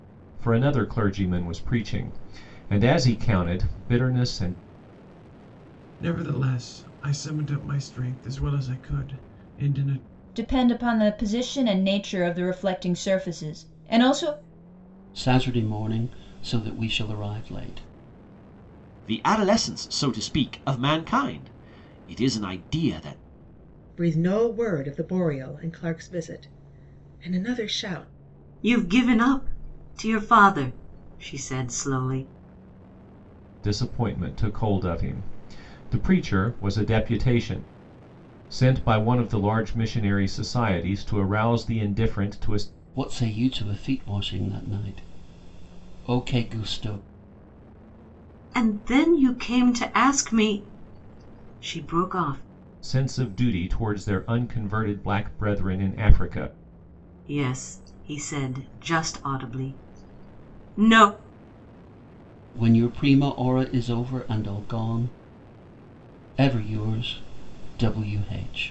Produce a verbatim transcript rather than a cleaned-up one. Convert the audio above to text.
for another clergyman was preaching, and as he counted, bitterness and... Nevertheless, I summoned up my strength as well as I could, and in a... Depend upon the position and nature of the reflecting surfaces, and also... Saturday morning, so that we shall arrive late. The adolescence, so to speak, of mankind. It is an idea that... Breathe no word of the Boreal and Clark's visit. And another shout. You've given up to your father, she said slowly. Disappointment took hold of him. The preacher was a deputation, sent by one of the large missionary societies to arouse the indifferent to a... What say you to a feet washing that night? Okay, Gusto. And then you came to ask me... She broke off. Sense of duty towards their unconverted black brethren in Africa. Yes, he said, just audibly. No. When your prima ora is over and all gone, ever yours, W H